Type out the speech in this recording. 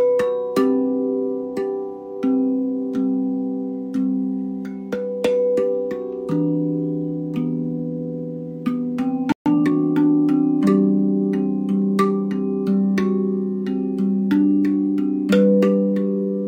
(no speech)